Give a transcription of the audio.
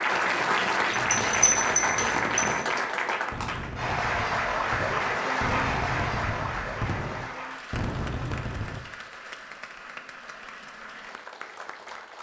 (no speech)